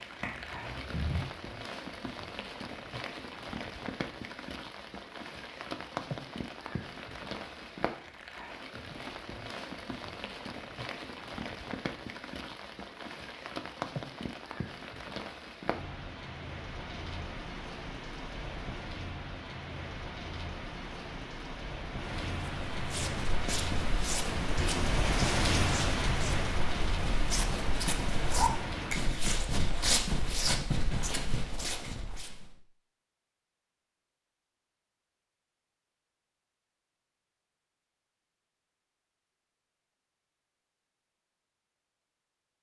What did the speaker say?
(no speech)